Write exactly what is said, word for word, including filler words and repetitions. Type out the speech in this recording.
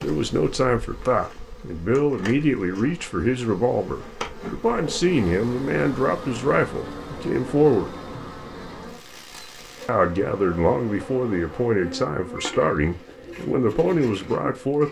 There was no time for thought, and Bill immediately reached for his revolver. Upon seeing him, the man dropped his rifle and came forward. The crowd gathered long before the appointed time for starting, and when the pony was brought forth,